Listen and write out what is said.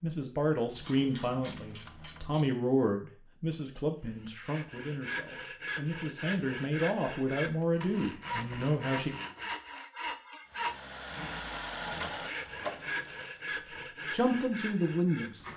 Mrs. Bartle screamed violently. Tommy roared. Mrs. Clubpin shrunk within herself, and Mrs. Sanders made off without more ado. And you know how she... jumped into the windows.